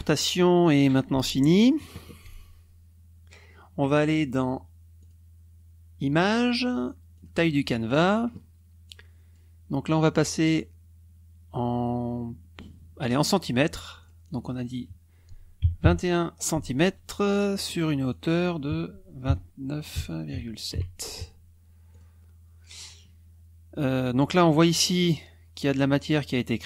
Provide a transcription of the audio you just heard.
L'exportation est maintenant finie. On va aller dans Images, taille du canevas. Donc là on va passer en centimètres. Donc on a dit 21 cm sur une hauteur de 29,7. Donc là on voit ici qu'il y a de la matière qui a été